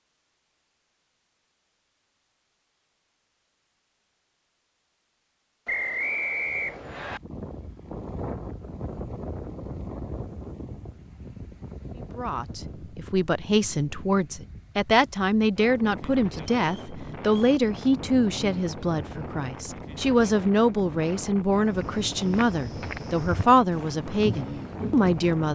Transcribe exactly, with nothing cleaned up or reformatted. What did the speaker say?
Brought, if we but hastened towards it. At that time they dared not put him to death, though later he too shed his blood for Christ. She was of noble race and born of a Christian mother, though her father was a pagan. My dear mother,